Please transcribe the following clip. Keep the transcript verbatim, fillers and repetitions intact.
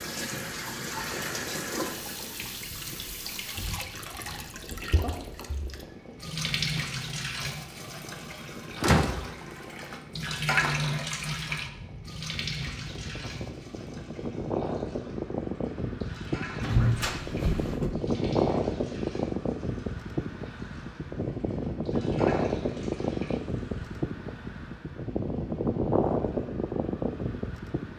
(no speech)